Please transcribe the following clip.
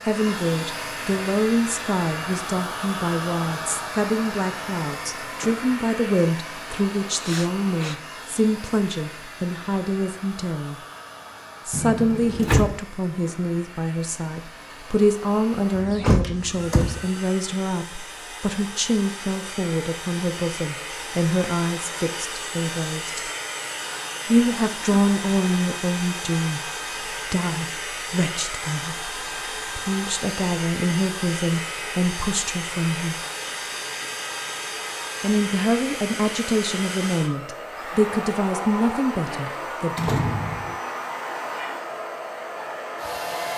Heavenward, the lowering sky was darkened by wide, scudding black clouds, driven by the wind, through which the young moon seemed plunging and hiding as in terror. Suddenly he dropped upon his knees by her side, put his arm under her head and shoulders, and raised her up, but her chin fell forward upon her bosom, and her eyes fixed and closed. "You have drawn on your own doom. Die, wretched girl!" Plunged a dagger in her bosom and pushed her from him. And in the hurry and agitation of the moment, they could devise nothing better than